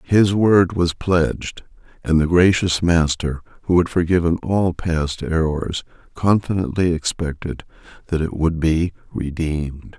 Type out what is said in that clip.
His word was pledged, and the gracious Master, who had forgiven all past errors, confidently expected that it would be redeemed.